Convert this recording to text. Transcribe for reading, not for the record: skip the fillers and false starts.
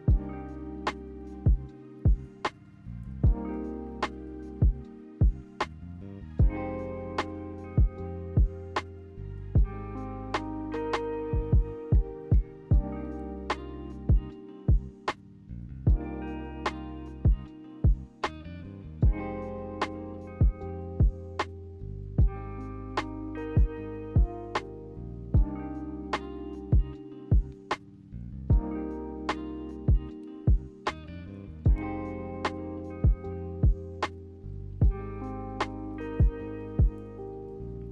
(no speech)